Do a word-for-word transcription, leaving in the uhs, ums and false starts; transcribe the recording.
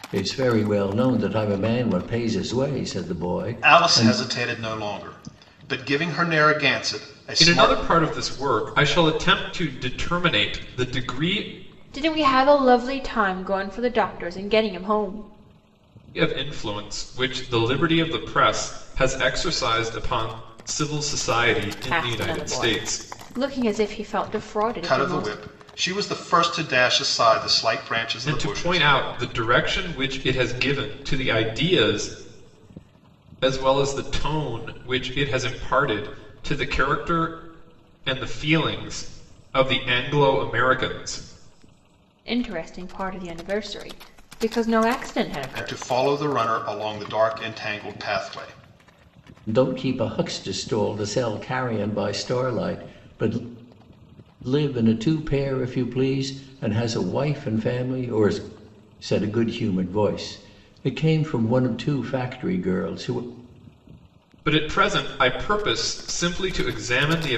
It's very well known that I'm a man what pays his way, said the boy. Alice and... hesitated no longer, but giving her Narragansett a In smart... another part of this work, I shall attempt to determinate the degree... Didn't we have a lovely time going for the doctors and getting him home? ...of influence which the liberty of the press has exercised upon civil society in Half the United States. Looking as if he felt defrauded. Cut of the whip. She was the first to dash aside the slight branches of the bushes. And to point out the direction which it has given to the ideas, as well as the tone which it has imparted to the character and the feelings of the Anglo-Americans. Interesting part of the anniversary, because no accident had occurred. And to follow the runner along the dark and tangled pathway. Don't keep a huckster's stall to sell carrion by starlight, but live in a two-pair, if you please, and has a wife and family, or, said a good-humored voice. It came from one of two factory girls who... But at present I purpose simply to examine the